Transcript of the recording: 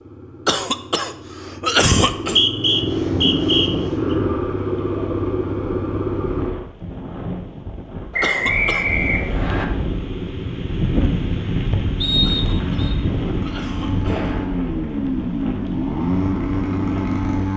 (no speech)